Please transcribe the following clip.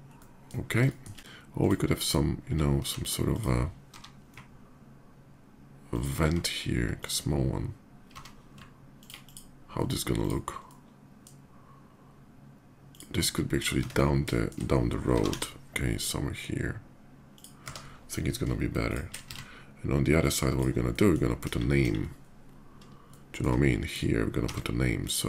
Okay. Or we could have some, you know, some sort of a vent here, a small one. How this is gonna look? This could be actually down the road. Okay, somewhere here. I think it's gonna be better. And on the other side, what we're gonna do, we're gonna put a name. Do you know what I mean? Here we're gonna put a name. So